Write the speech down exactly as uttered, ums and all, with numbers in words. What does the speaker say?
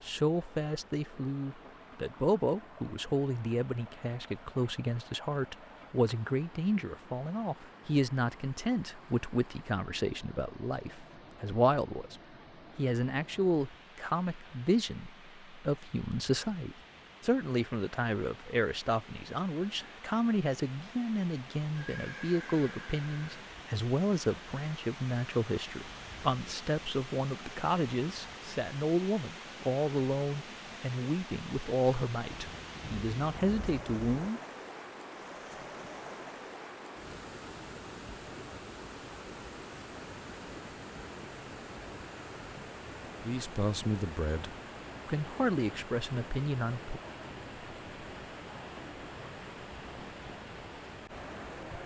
So fast they flew that Bobo, who was holding the ebony casket close against his heart, was in great danger of falling off. He is not content with witty conversation about life, as Wilde was. He has an actual comic vision of human society. Certainly from the time of Aristophanes onwards, comedy has again and again been a vehicle of opinions, as well as a branch of natural history. On the steps of one of the cottages sat an old woman, all alone and weeping with all her might. He does not hesitate to wound, Please pass me the bread. You can hardly express an opinion on...